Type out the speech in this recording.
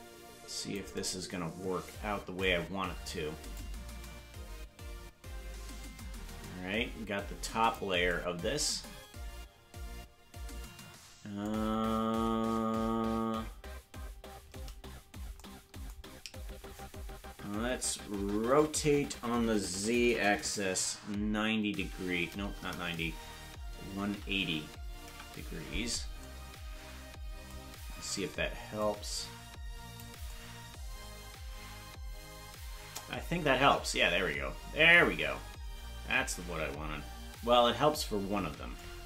see if this is going to work out the way I want it to. Alright, got the top layer of this. Let's rotate on the Z-axis 90 degrees. Nope, not 90. 180 degrees. Let's see if that helps. I think that helps. Yeah, there we go. There we go. That's what I wanted. Well, it helps for one of them.